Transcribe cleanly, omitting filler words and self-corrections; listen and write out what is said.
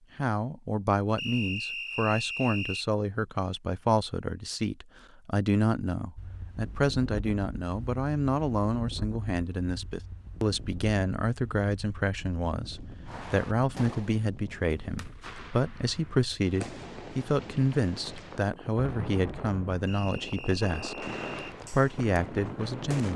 How, or by what means, for I scorn to sully her cause by falsehood or deceit, I do not know. At present I do not know, but I am not alone or single-handed in this business. This began, Arthur Gride's impression was that Ralph Nickleby had betrayed him, but as he proceeded, he felt convinced that, however he had come by the knowledge he possessed, the part he acted was a genuine